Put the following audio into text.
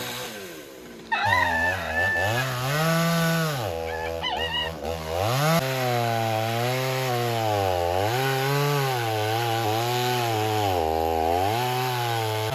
(no speech)